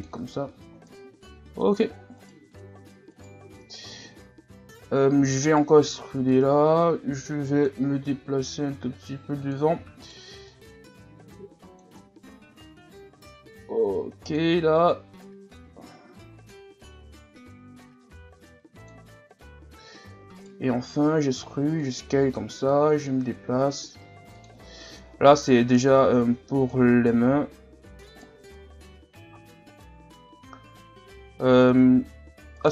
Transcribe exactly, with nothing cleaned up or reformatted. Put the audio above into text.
Comme ça. Ok. Euh, je vais encore extruder là. Je vais me déplacer un tout petit peu devant. Ok, là. Et enfin, j'extrude, je scale comme ça, je me déplace. Là, c'est déjà euh, pour les mains. Euh,